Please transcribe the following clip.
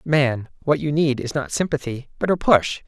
Man, what you need is not sympathy, but a push.